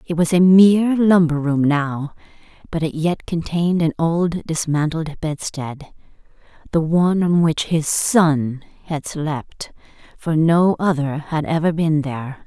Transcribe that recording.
It was a mere lumber room now, but it yet contained an old dismantled bedstead, the one on which his son had slept, for no other had ever been there.